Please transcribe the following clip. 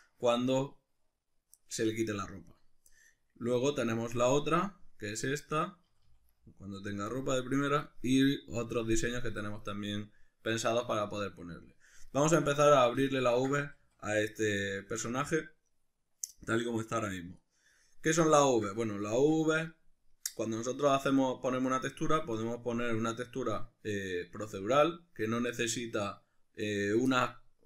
cuando se le quite la ropa. Luego tenemos la otra, que es esta, cuando tenga ropa de primera, y otros diseños que tenemos también pensados para poder ponerle. Vamos a empezar a abrirle la V a este personaje tal y como está ahora mismo. ¿Qué son las V? Bueno, las V, cuando nosotros ponemos una textura, podemos poner una textura procedural que no necesita